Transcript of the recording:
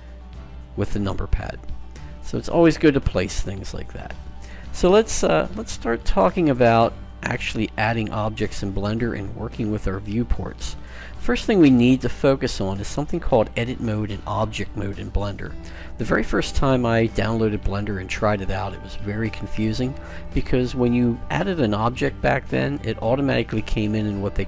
with the number pad. So it's always good to place things like that. So let's start talking about actually adding objects in Blender and working with our viewports. First thing we need to focus on is something called edit mode and object mode in Blender. The very first time I downloaded Blender and tried it out, it was very confusing because when you added an object back then, it automatically came in what they